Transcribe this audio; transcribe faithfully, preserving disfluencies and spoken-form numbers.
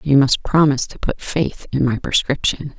You must promise to put faith in my prescription.